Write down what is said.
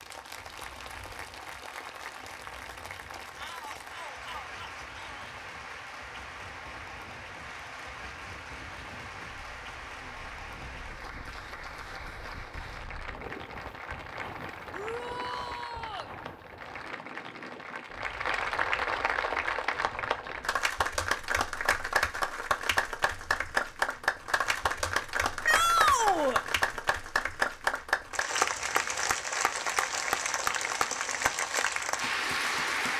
(no speech)